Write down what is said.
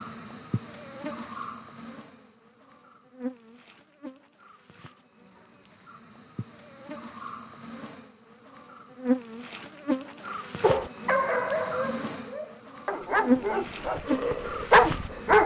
(no speech)